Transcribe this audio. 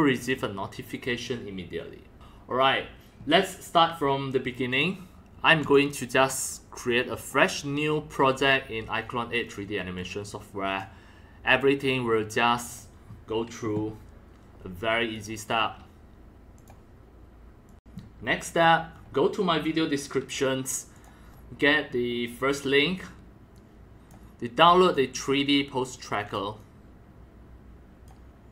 receive a notification immediately. Alright, let's start from the beginning. I'm going to just create a fresh new project in iClone 8 3D animation software. Everything will just go through a very easy step. Next step, go to my video descriptions, get the first link, download the 3D Pose Tracker.